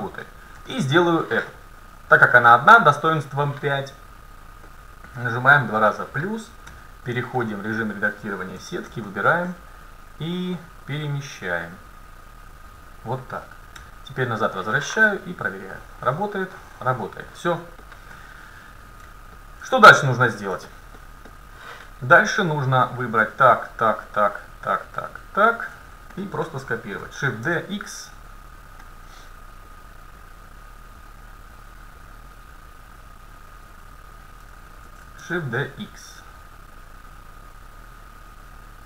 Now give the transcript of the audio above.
работает. И сделаю эту. Так как она одна, достоинством 5, нажимаем 2 раза плюс, переходим в режим редактирования сетки, выбираем и перемещаем. Вот так. Теперь назад возвращаю и проверяю. Работает? Работает. Все. Что дальше нужно сделать? Дальше нужно выбрать так. И просто скопировать. Shift-D, X. Shift-D, X.